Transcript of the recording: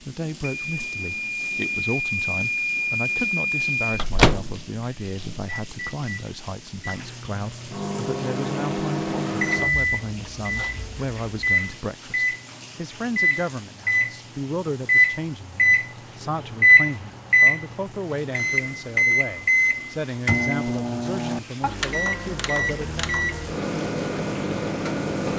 The day broke mistily. It was autumn time, and I could not disembarrass myself of the idea that I had to climb those heights and banks of cloud, and that there was an alpine pond somewhere behind the sun where I was going to breakfast. His friends at Government House, bewildered at this change in him, sought to reclaim him, while the Cloaker weighed anchor and sailed away, setting an example of exertion from which the loyalty of blood-brother families.